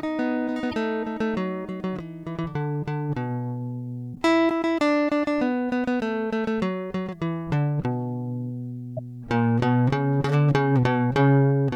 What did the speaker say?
(no speech)